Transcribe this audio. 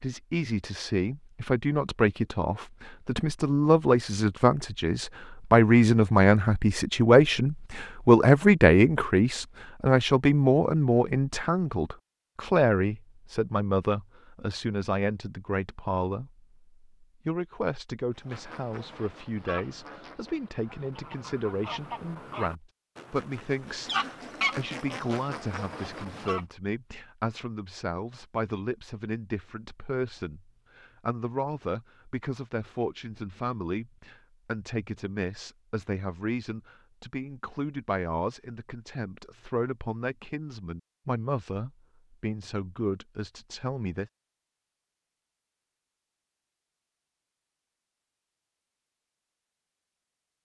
it is easy to see, if I do not break it off, that Mr. Lovelace's advantages, by reason of my unhappy situation, will every day increase, and I shall be more and more entangled. Clary, said my mother, as soon as I entered the great parlour, your request to go to Miss Howe's for a few days has been taken into consideration and granted. But methinks I should be glad to have this confirmed to me, as from themselves, by the lips of an indifferent person, and the rather because of their fortunes and family, and take it amiss, as they have reason, to be included by ours in the contempt thrown upon their kinsman. My mother being so good as to tell me this,